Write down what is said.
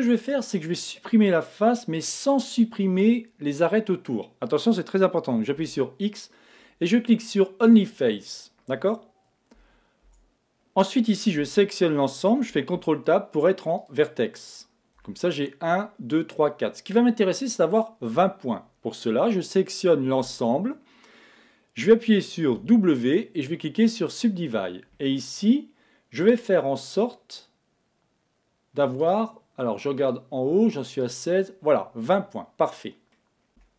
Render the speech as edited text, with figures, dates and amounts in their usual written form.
Ce que je vais faire, c'est que je vais supprimer la face, mais sans supprimer les arêtes autour. Attention, c'est très important. J'appuie sur X et je clique sur Only Face. D'accord? Ensuite, ici, je sélectionne l'ensemble. Je fais CTRL-Tab pour être en vertex. Comme ça, j'ai 1, 2, 3, 4. Ce qui va m'intéresser, c'est d'avoir 20 points. Pour cela, je sélectionne l'ensemble. Je vais appuyer sur W et je vais cliquer sur Subdivide. Et ici, je vais faire en sorte d'avoir... Alors, je regarde en haut, j'en suis à 16. Voilà, 20 points. Parfait.